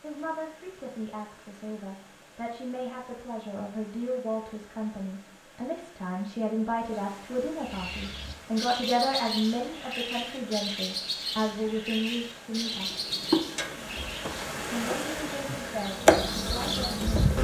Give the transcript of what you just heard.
His mother frequently asks a favor, that she may have the pleasure of her dear Walter's company, and this time she had invited us to a dinner party, and got together as many of the country gentry as were within reach to meet us.